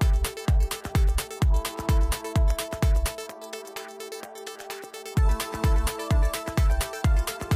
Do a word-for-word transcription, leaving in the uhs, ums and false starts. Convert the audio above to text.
(no speech)